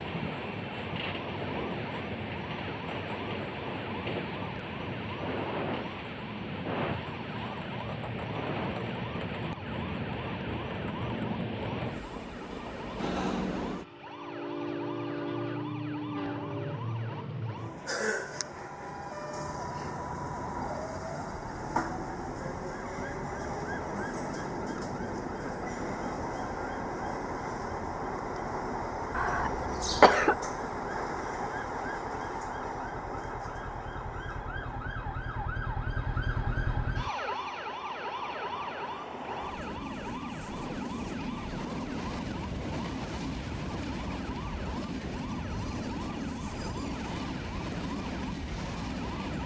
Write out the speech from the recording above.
(no speech)